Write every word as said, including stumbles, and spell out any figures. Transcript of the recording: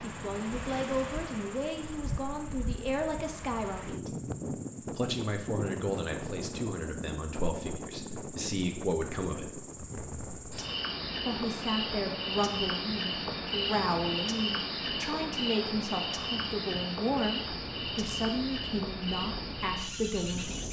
deploying his leg over it, and away he was gone through the air like a skyrocket. Clutching my four hundred gold, I placed two hundred of them on twelve figures, to see what would come of it. While he sat there grumbling and growling and trying to make himself comfortable and warm, there suddenly came a knock at the door.